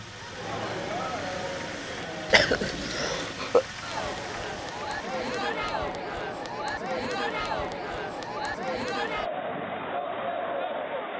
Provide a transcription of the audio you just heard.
(no speech)